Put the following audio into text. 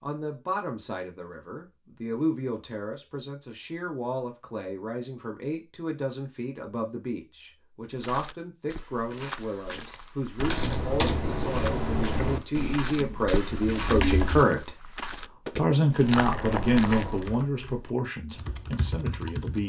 On the bottom side of the river, the alluvial terrace presents a sheer wall of clay rising from 8 to 12 feet above the beach, which is often thick-grown with willows, whose roots hold the soil from becoming too easy a prey to the encroaching current. Tarzan could not but again note the wondrous proportions and symmetry of the beach.